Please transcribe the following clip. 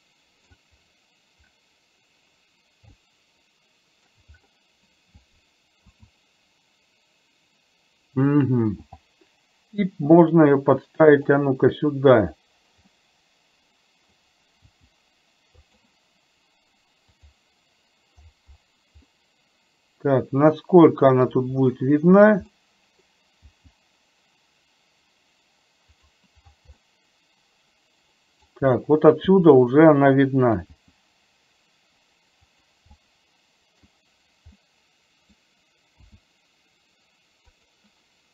Угу. И можно ее подставить, а ну-ка сюда. Так, насколько она тут будет видна? Так, вот отсюда уже она видна.